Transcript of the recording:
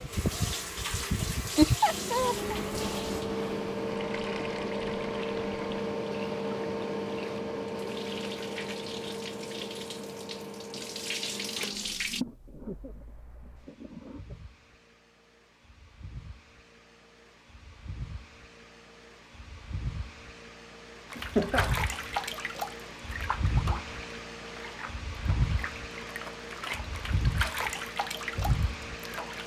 (no speech)